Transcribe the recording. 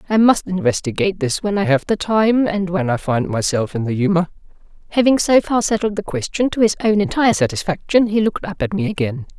I must investigate this when I have the time and when I find myself in the humour. Having so far settled the question to his own entire satisfaction, he looked up at me again.